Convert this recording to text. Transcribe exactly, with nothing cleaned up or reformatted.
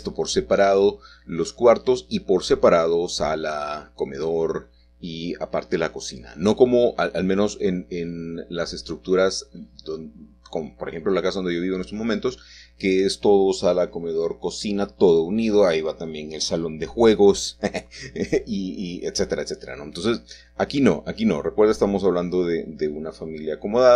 por separado los cuartos y por separado sala, comedor y aparte la cocina. No como al, al menos en, en las estructuras, don, como por ejemplo la casa donde yo vivo en estos momentos, que es todo sala, comedor, cocina, todo unido. Ahí va también el salón de juegos y, y etcétera, etcétera, ¿no? Entonces aquí no, aquí no. Recuerda, estamos hablando de, de una familia acomodada.